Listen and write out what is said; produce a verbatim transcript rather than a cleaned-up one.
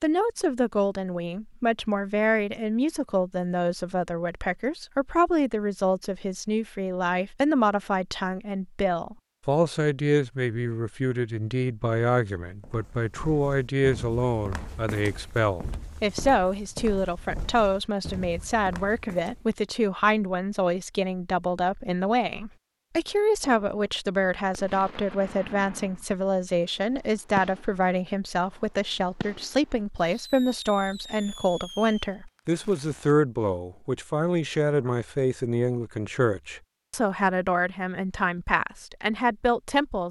The notes of the golden wing, much more varied and musical than those of other woodpeckers, are probably the results of his new free life and the modified tongue and bill. False ideas may be refuted indeed by argument, but by true ideas alone are they expelled. If so, his two little front toes must have made sad work of it, with the two hind ones always getting doubled up in the way. A curious habit which the bird has adopted with advancing civilization is that of providing himself with a sheltered sleeping place from the storms and cold of winter. This was the third blow, which finally shattered my faith in the Anglican Church. Also had adored him in time past, and had built temples